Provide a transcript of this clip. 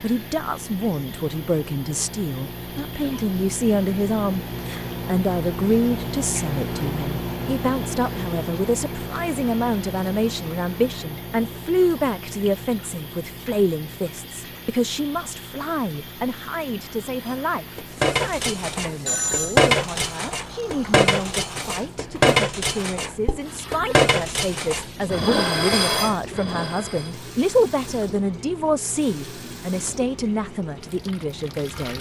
But he does want what he broke in to steal, that painting you see under his arm, and I've agreed to sell it to him. He bounced up, however, with a surprising amount of animation and ambition, and flew back to the offensive with flailing fists, because she must fly and hide to save her life. Society had no more hold upon her. She need no longer fight to keep up appearances in spite of her status as a woman living apart from her husband, little better than a divorcee, an estate anathema to the English of those days.